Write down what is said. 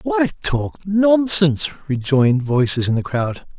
"Why talk nonsense?" rejoined voices in the crowd.